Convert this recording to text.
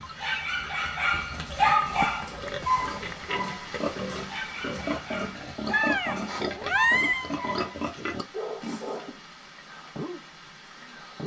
(no speech)